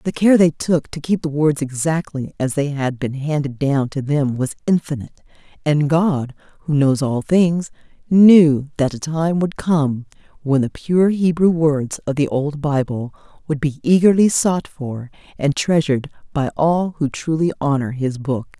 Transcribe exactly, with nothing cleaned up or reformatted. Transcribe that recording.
The care they took to keep the words exactly as they had been handed down to them was infinite, and God, who knows all things, knew that a time would come when the pure Hebrew words of the Old Bible would be eagerly sought for and treasured by all who truly honor his book.